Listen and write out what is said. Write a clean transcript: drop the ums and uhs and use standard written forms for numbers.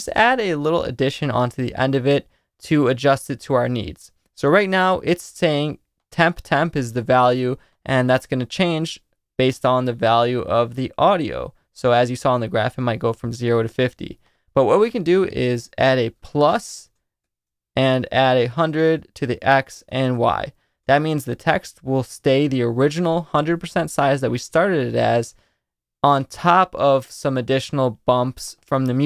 just add a little addition onto the end of it to adjust it to our needs. So right now it's saying temp is the value, and that's going to change based on the value of the audio. So as you saw in the graph, it might go from 0 to 50. But what we can do is add a plus and add 100 to the X and Y. That means the text will stay the original 100% size that we started it as, on top of some additional bumps from the music.